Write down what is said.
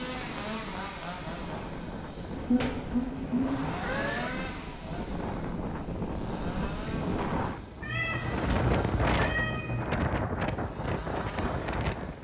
(no speech)